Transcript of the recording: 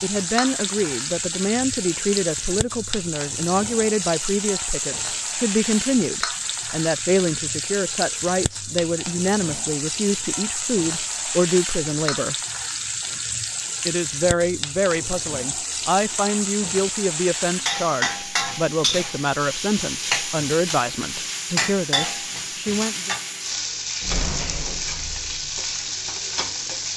It had been agreed that the demand to be treated as political prisoners inaugurated by previous pickets should be continued, and that failing to secure such rights, they would unanimously refuse to eat food or do prison labor. It is very, very puzzling. I find you guilty of the offense charged, but will take the matter of sentence under advisement. To cure this, she went...